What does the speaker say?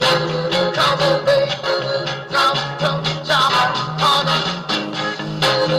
(no speech)